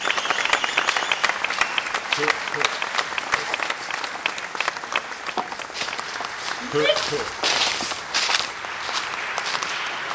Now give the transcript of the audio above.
(no speech)